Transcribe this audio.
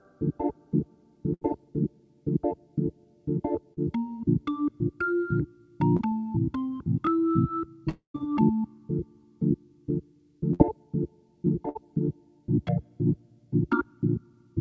(no speech)